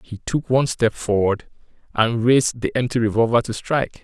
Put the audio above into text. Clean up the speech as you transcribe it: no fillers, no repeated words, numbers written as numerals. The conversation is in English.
He took one step forward and raised the empty revolver to strike.